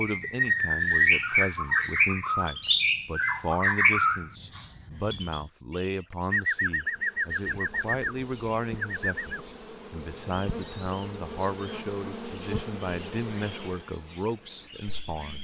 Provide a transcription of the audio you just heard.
of any kind was at present within sight, but far in the distance Budmouth lay upon the sea, as it were quietly regarding his efforts, and beside the town the harbour showed its position by a dim meshwork of ropes and spars.